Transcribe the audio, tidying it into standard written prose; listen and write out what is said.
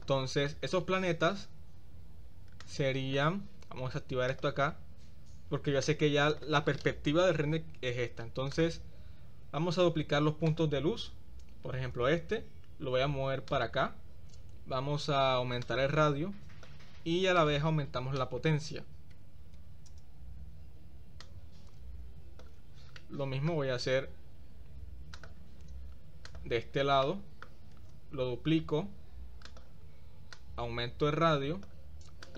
Entonces esos planetas serían, vamos a desactivar esto acá, porque yo sé que ya la perspectiva del render es esta. Entonces vamos a duplicar los puntos de luz. Por ejemplo, este lo voy a mover para acá. Vamos a aumentar el radio y a la vez aumentamos la potencia. Lo mismo voy a hacer de este lado. Lo duplico, aumento el radio